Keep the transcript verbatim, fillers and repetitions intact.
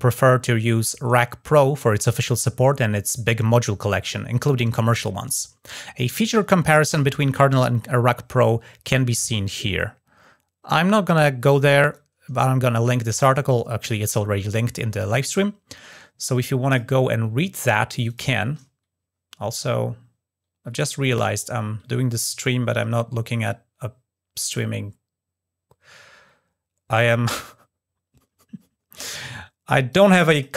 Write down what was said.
prefer to use Rack Pro for its official support and its big module collection, including commercial ones. A feature comparison between Cardinal and Rack Pro can be seen here. I'm not gonna go there, but I'm gonna link this article. Actually, it's already linked in the live stream. So if you wanna go and read that, you can. Also, I've just realized I'm doing this stream, but I'm not looking at a streaming. I am... I don't have a